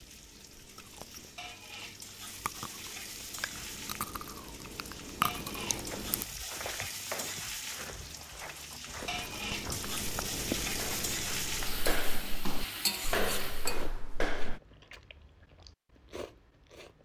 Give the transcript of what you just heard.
(no speech)